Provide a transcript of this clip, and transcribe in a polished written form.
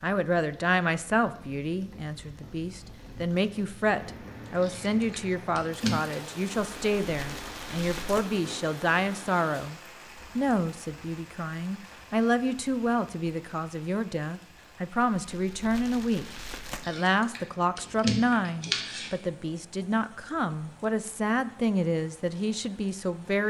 "I would rather die myself, Beauty," answered the beast, "than make you fret. I will send you to your father's cottage. You shall stay there, and your poor beast shall die of sorrow." "No," said Beauty, crying. "I love you too well to be the cause of your death. I promise to return in a week." At last the clock struck 9, but the beast did not come. What a sad thing it is that he should be so very